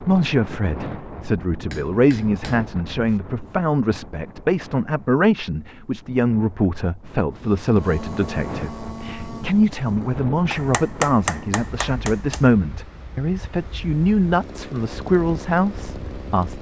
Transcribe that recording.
"Monsieur Fred," said Rouletabille, raising his hat and showing the profound respect, based on admiration, which the young reporter felt for the celebrated detective, "can you tell me whether Monsieur Robert Darzac is at the chateau at this moment?" "There is fetch you new nuts from the squirrel's house?" asked